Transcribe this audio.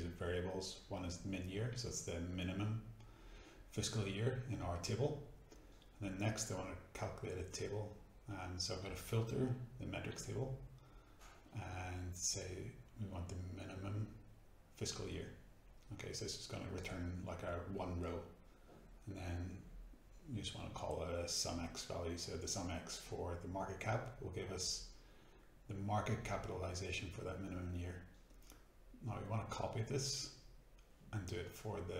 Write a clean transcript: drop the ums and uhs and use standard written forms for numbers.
variables. One is mid-year, so it's the minimum fiscal year in our table. And then next I want to calculate a table, and so I'm going to filter the metrics table and say we want the minimum fiscal year. Okay, so this is going to return like a one row, and then you just want to call it a SumX value. So the SumX for the market cap will give us the market capitalization for that minimum year. Now we want to copy this and do it for the